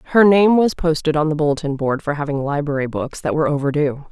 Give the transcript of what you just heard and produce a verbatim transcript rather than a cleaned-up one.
Her name was posted on the bulletin board for having library books that were overdue.